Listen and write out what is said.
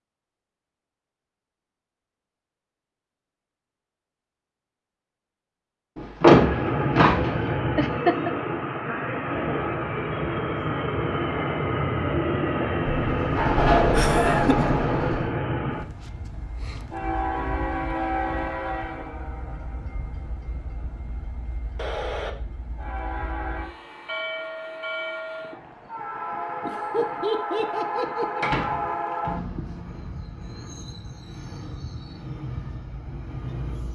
(no speech)